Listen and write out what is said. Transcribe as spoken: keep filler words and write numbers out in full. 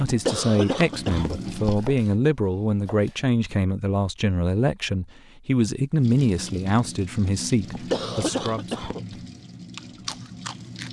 That is to say, ex-member, for being a Liberal when the great change came at the last general election. He was ignominiously ousted from his seat. The Scrubs...